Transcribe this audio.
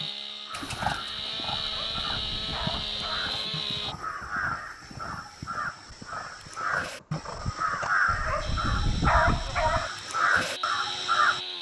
(no speech)